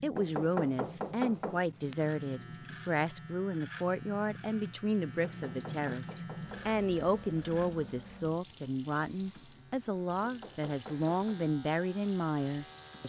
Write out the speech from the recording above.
It was ruinous and quite deserted. Grass grew in the courtyard and between the bricks of the terrace, and the oaken door was as soft and rotten as a log that has long been buried in mire.